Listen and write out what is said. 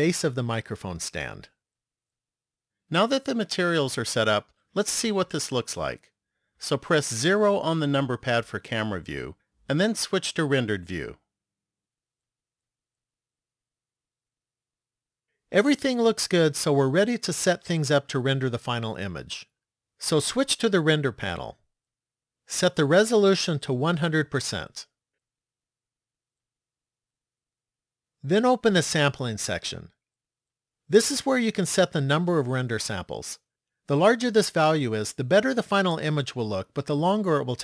base of the microphone stand. Now that the materials are set up, let's see what this looks like. So press 0 on the number pad for camera view, and then switch to rendered view. Everything looks good, so we're ready to set things up to render the final image. So switch to the render panel. Set the resolution to 100%. Then open the sampling section. This is where you can set the number of render samples. The larger this value is, the better the final image will look, but the longer it will take.